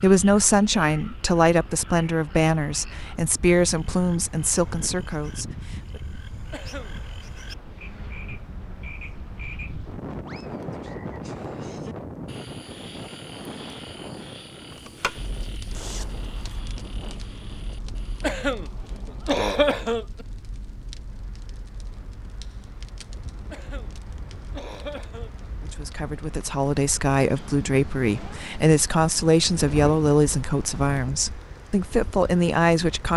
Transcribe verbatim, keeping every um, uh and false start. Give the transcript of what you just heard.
There was no sunshine to light up the splendor of banners and spears and plumes and silken surcoats. Which was covered with its holiday sky of blue drapery, and its constellations of yellow lilies and coats of arms. Something fitful in the eyes which